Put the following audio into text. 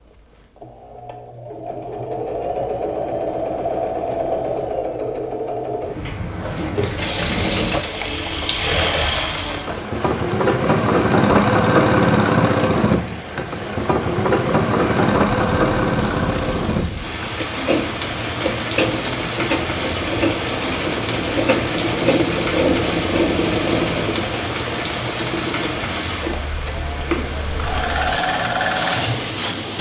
(no speech)